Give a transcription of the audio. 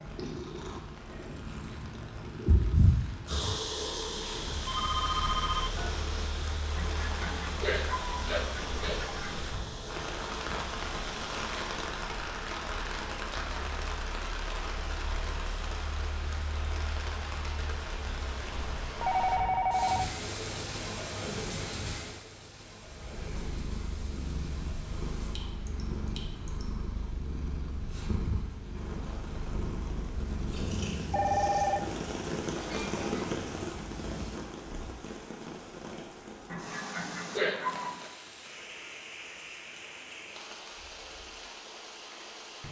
(no speech)